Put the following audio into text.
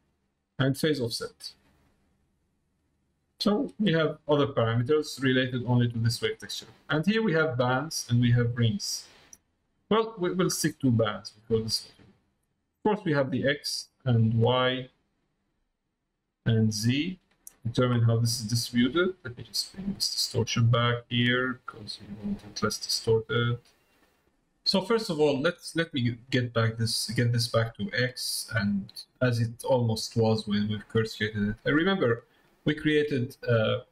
and phase offset. So we have other parameters related only to this wave texture. And here we have bands and we have rings. Well, we'll stick to bands because, of course, we have the X and Y and Z. Determine how this is distributed. Let me just bring this distortion back here because we want it less distorted. So first of all, let me get this back to X, and as it almost was when we first created it. I remember we created